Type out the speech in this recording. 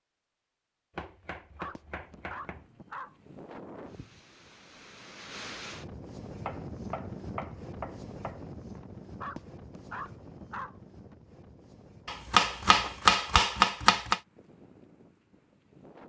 (no speech)